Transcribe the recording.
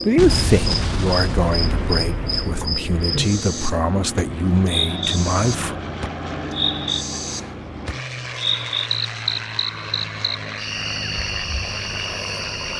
Do you think you are going to break with impunity the promise that you made to my friend?